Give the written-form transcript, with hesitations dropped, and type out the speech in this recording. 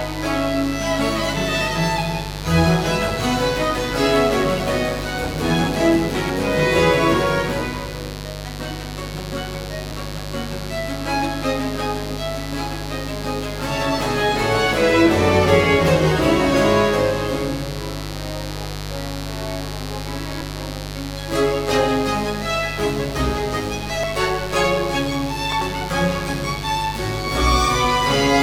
(no speech)